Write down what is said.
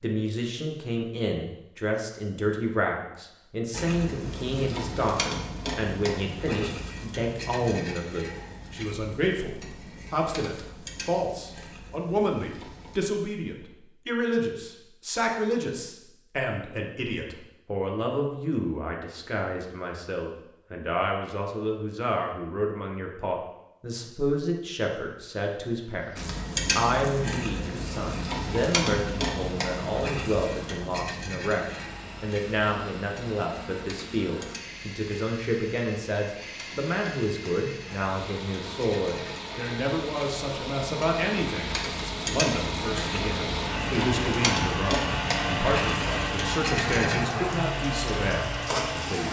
The musician came in, dressed in dirty rags, and sang to the King and his daughter, and when he had finished, begged alms of her. She was ungrateful, obstinate, false, unwomanly, disobedient, irreligious, sacrilegious, and an idiot. For love of you I disguised myself, and I was also the hussar who rode among your party." The supposed shepherd said to his parents, "I am indeed your son." Then the merchant told them that all his wealth had been lost in a wreck, and that now he had nothing left but this field. He took his own ship again and said, "The man who is good, now give me the sword." There never was such a mess about anything since London first began. They used to leave the rum, and partly thought that circumstances could not be so bad. They